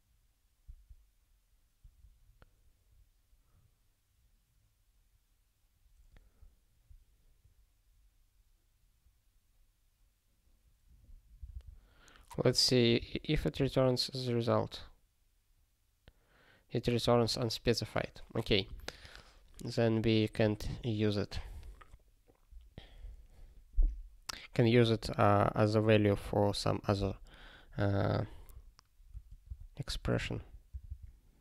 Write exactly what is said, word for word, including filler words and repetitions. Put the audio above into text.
Let's see if it returns the result. It returns unspecified. Okay, then we can't use it. Can use it uh, as a value for some other uh, expression.